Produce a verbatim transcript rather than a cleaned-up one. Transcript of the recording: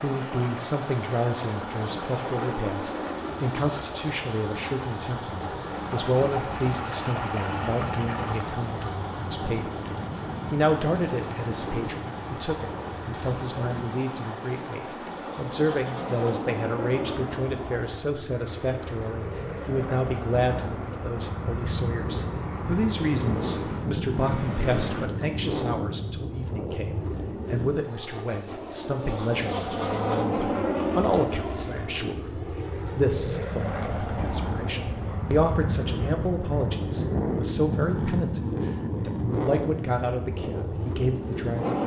being something drowsy after a spectral repast, and constitutionally of a shirking temperament, was well enough pleased to slump again without doing any accommodating when he was paid for it. He now darted it at his patron, who took it, and felt his mind relieved of a great weight, observing that as they had arranged their joint affairs so satisfactorily, he would now be glad to look into those of Billy Sawyers. For these reasons Mr. Boffin passed but anxious hours until evening came, and with it Mr. Wegg, stumping leisurely to the remaining car. "On all accounts, I am sure." This is a thought of comic aspiration. He offered such ample apologies, and was so very penitent, that when Lightwood got out of the cab he gave the driver